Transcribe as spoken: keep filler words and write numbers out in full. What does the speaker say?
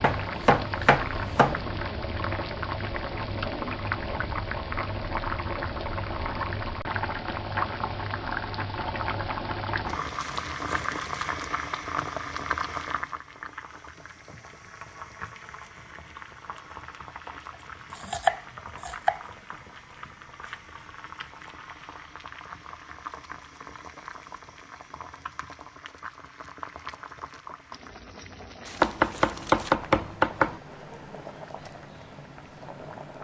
(no speech)